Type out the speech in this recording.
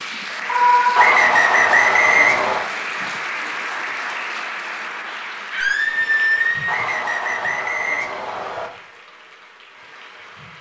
(no speech)